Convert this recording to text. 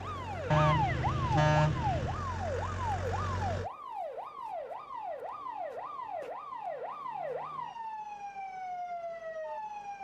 (no speech)